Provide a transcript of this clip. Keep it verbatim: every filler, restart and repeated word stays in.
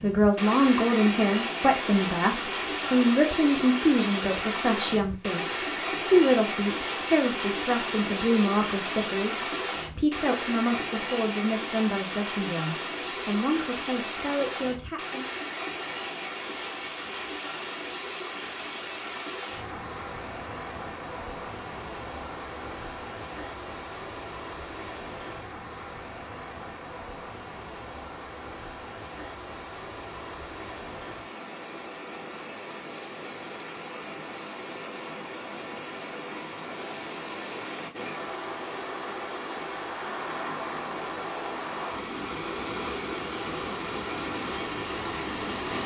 The girl's long golden hair, wet from the bath, and rippling confusion about her fresh young face. Two little feet, carelessly thrust into blue morocco slippers, peeped out from amongst the folds of Miss Dunbar's dressing gown, and one coquettish scarlet-heeled hat.